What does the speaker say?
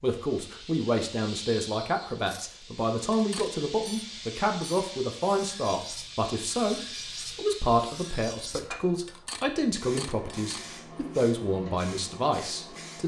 Well, of course, we raced down the stairs like acrobats, but by the time we got to the bottom, the cab was off with a fine start. But if so, it was part of a pair of spectacles identical in properties with those worn by Mr. Vice.